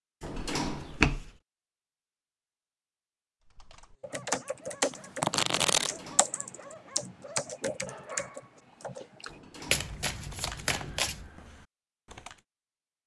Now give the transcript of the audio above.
(no speech)